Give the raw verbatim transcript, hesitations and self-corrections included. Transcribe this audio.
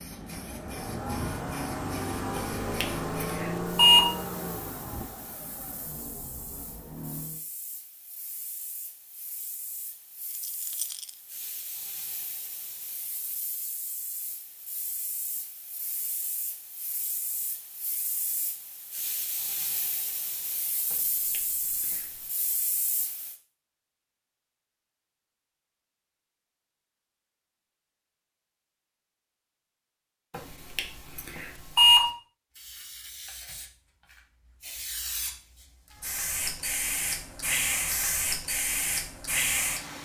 (no speech)